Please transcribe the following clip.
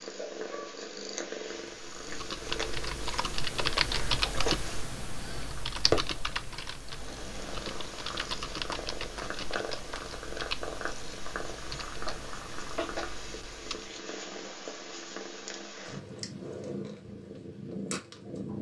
(no speech)